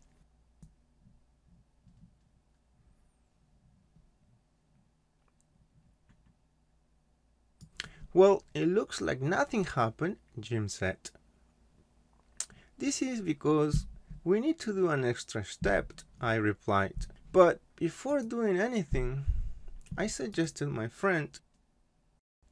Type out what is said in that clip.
Well, it looks like nothing happened, Jim said. This is because we need to do an extra step, I replied. But before doing anything, I suggested my friend